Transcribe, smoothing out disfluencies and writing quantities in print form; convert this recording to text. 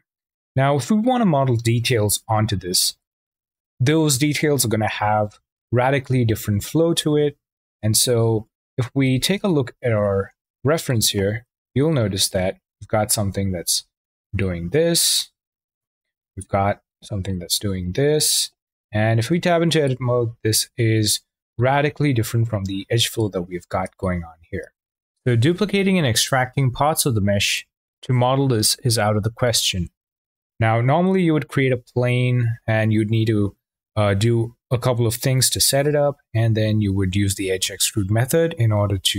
Now, if we want to model details onto this, those details are going to have radically different flow to it. And so if we take a look at our reference here, you'll notice that we've got something that's doing this. We've got something that's doing this. And if we tab into edit mode, this is radically different from the edge flow that we've got going on here. So duplicating and extracting parts of the mesh to model this is out of the question. Now, normally you would create a plane and you'd need to do a couple of things to set it up, and then you would use the edge extrude method in order to